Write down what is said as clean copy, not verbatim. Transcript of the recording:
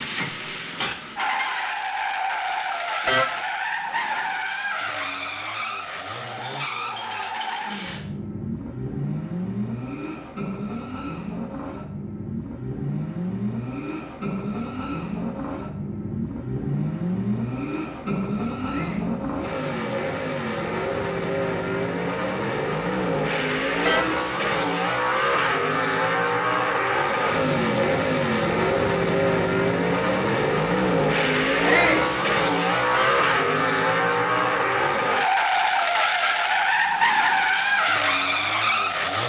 (no speech)